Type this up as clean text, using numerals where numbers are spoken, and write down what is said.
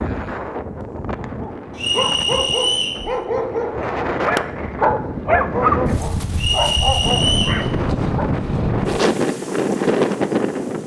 (no speech)